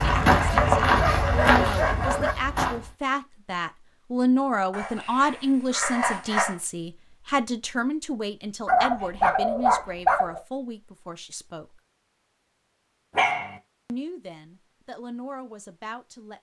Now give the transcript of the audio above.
it was the actual fact that Leonora, with an odd English sense of decency, had determined to wait until Edward had been in his grave for a full week before she spoke. I knew then that Leonora was about to let